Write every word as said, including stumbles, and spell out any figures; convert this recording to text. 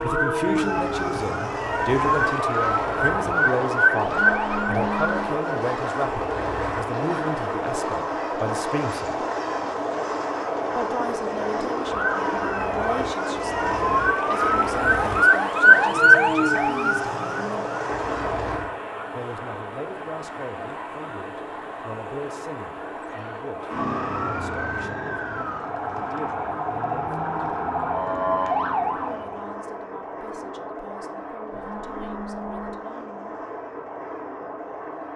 With the confusion that she was in, Deirdre went into a crimson blaze of fire, and her colour came and went as rapidly as the movement of the Esper by the stream side. But Bryce had no intention of having any relations just then, as from some of them was going to change just as much as it pleased her. There was not a blade of grass growing, or wood, nor a bird singing in the wood, nor a stone shining from heaven, but Deirdre lay there for it. Passage at the past and the times and read it alone.